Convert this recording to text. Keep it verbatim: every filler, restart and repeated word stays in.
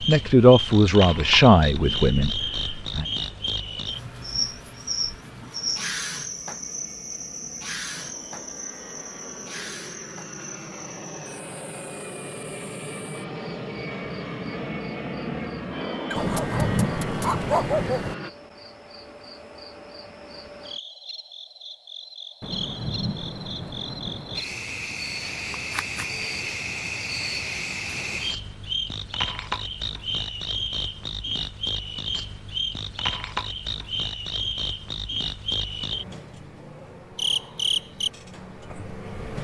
Nekhludoff was rather shy with women.